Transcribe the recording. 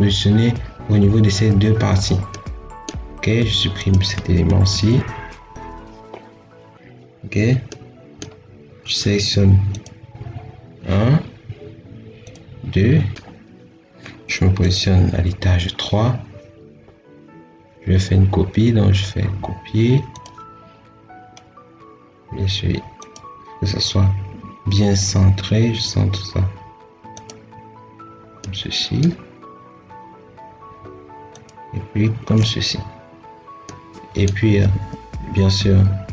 positionner au niveau de ces deux parties. Ok, je supprime cet élément-ci. Ok, je sélectionne 1, 2, je me positionne à l'étage 3. Je vais faire une copie, donc je fais copier. Bien sûr, que ça soit bien centré, je centre ça comme ceci. Et puis comme ceci. Et puis, bien sûr,